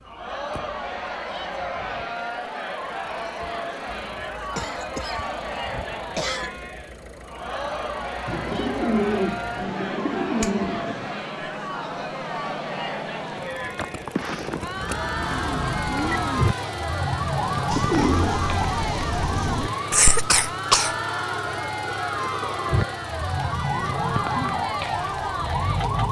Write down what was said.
(no speech)